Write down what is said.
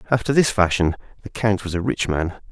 After this fashion, the Count was a rich man,